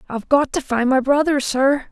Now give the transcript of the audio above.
I've got to find my brother, sir.